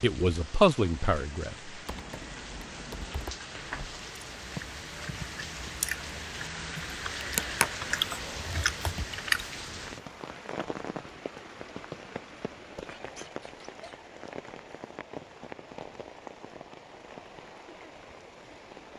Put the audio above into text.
It was a puzzling paragraph.